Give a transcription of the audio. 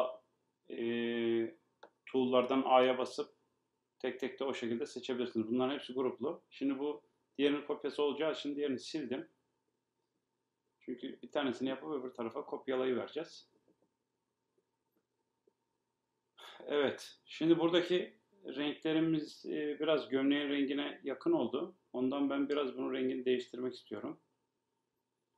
tool'lardan A'ya basıp tek tek de o şekilde seçebilirsiniz. Bunların hepsi gruplu. Şimdi bu diğerinin kopyası olacağı için diğerini sildim. Çünkü bir tanesini yapıp öbür tarafa kopyalayıvereceğiz. Evet. Şimdi buradaki renklerimiz biraz gömleğin rengine yakın oldu. Ondan ben biraz bunun rengini değiştirmek istiyorum.